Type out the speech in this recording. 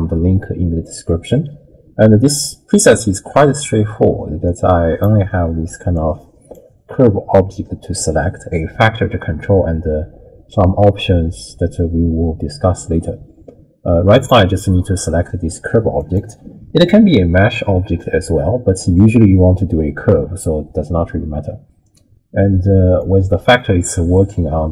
the link in the description. And this preset is quite straightforward, that I only have this kind of curve object to select, a factor to control, and some options that we will discuss later. Right now I just need to select this curve object. It can be a mesh object as well, but usually you want to do a curve, so it does not really matter. And with the factor, it's working on